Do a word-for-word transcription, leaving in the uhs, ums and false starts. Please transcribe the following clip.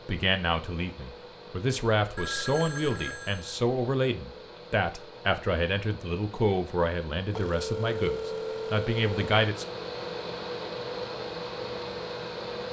began now to leave me, for this raft was so unwieldy and so overladen, that, after I had entered the little cove where I had landed the rest of my goods, not being able to guide it